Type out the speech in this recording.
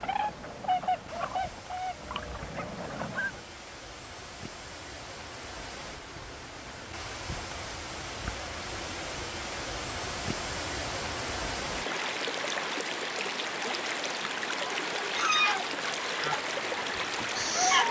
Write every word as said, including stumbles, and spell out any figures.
(no speech)